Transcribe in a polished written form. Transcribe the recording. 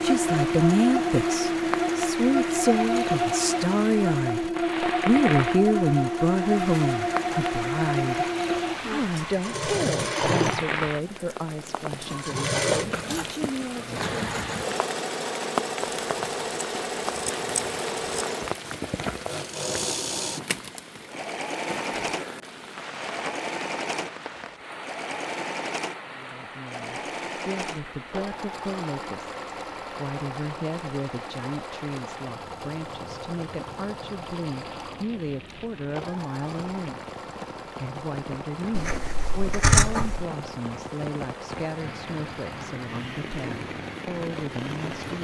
just like Amanthus, sweet-souled and starry-eyed. We were here when you brought her home, a bride. Oh, don't care, answered Lloyd, her eyes flashing gleefully. Filled with the breath of the locust. Wide overhead where the giant trees locked branches to make an arch of bloom nearly a quarter of a mile in length. And white underneath, where the fallen blossoms lay like scattered snowflakes along the path, or with a misty